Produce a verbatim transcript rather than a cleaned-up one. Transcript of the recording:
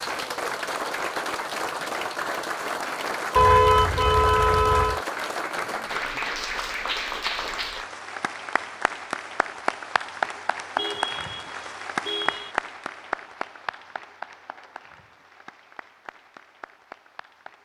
(no speech)